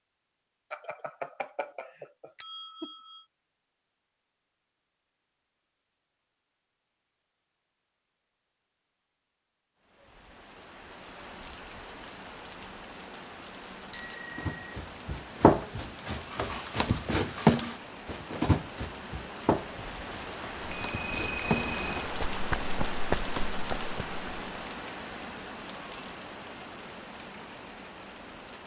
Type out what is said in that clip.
(no speech)